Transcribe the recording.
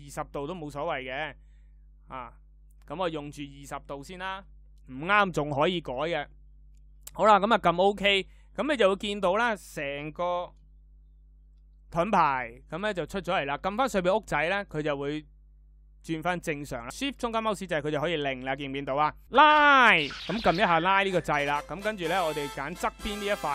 20度都冇所謂嘅。咁我用住20度先啦，唔啱仲可以改嘅。好啦，咁啊撳 OK， 咁你就會見到啦，成個盾牌咁咧就出咗嚟啦。撳翻上邊屋仔咧，佢就會轉翻正常啦。Shift 中間 mouse 掣佢就可以擰啦，見唔見到啊？拉，咁撳一下拉呢個掣啦。咁跟住咧，我哋揀側邊呢一塊。